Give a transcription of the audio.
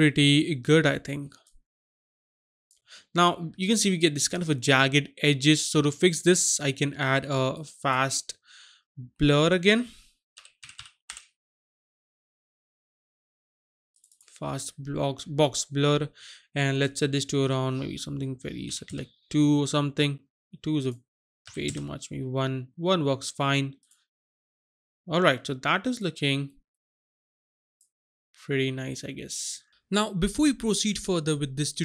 pretty good, I think. Now you can see we get this kind of a jagged edges. So to fix this, I can add a fast blur again. Fast box blur, and let's set this to around maybe something very set like 2 or something. 2 is a way too much. Maybe 1 works fine. All right, so that is looking pretty nice, I guess. Now before we proceed further with this tutorial,